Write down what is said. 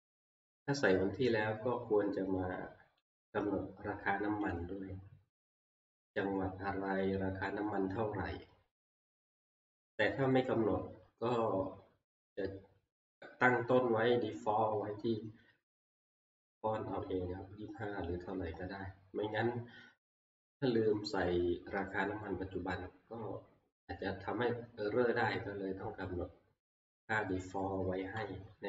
ถ้าใส่วันที่แล้วก็ควรจะมากำหนดราคาน้ำมันด้วยจังหวัดอะไรราคาน้ำมันเท่าไหร่แต่ถ้าไม่กำหนดก็จะตั้งต้นไว้ default ไว้ที่ป้อนเอาเองครับ25หรือเท่าไหร่ก็ได้ไม่งั้นถ้าลืมใส่ราคาน้ำมันปัจจุบันก็อาจจะทำให้ error ได้ก็เลยต้องกำหนดค่า default ไว้ให้ใน